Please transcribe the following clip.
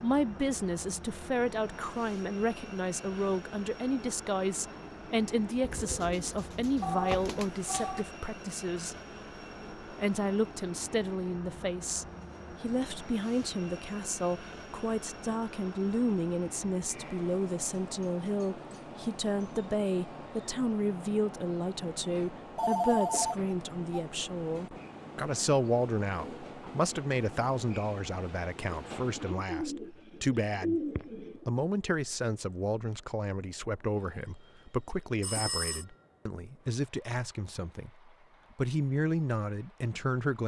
My business is to ferret out crime and recognize a rogue under any disguise and in the exercise of any vile or deceptive practices. And I looked him steadily in the face. He left behind him the castle, quite dark and looming in its mist below the Sentinel Hill. He turned the bay. The town revealed a light or two. A bird screamed on the ebb shore. Gotta sell Waldron out. Must have made $1,000 out of that account, first and last. Too bad. A momentary sense of Waldron's calamity swept over him, but quickly evaporated, as if to ask him something. But he merely nodded and turned her glance